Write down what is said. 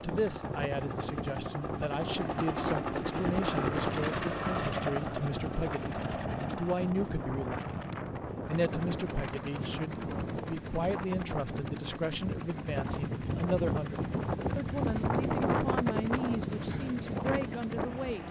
To this, I added the suggestion that I should give some explanation of his character and history to Mr. Peggotty, who I knew could be relied on, and that to Mr. Peggotty should be quietly entrusted the discretion of advancing another 100. Good woman, leaping upon my knees, which seemed to break under the weight,